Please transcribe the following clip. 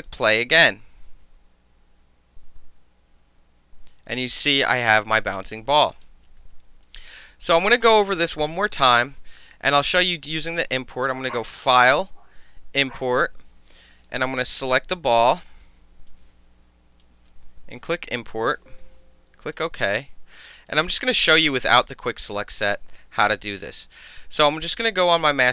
play again. And you see I have my bouncing ball. So I'm going to go over this one more time, and I'll show you using the import. I'm going to go File, Import, and I'm going to select the ball and click Import. Click OK. And I'm just going to show you without the quick select set how to do this. So I'm just going to go on my master